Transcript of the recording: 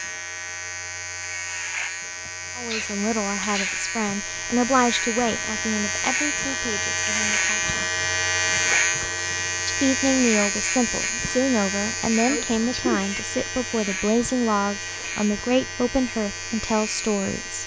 Always a little ahead of his friend, and obliged to wait at the end of every 2 pages for him to catch up. The evening meal was simple, soon over, and then came the time to sit before the blazing logs on the great open hearth and tell stories.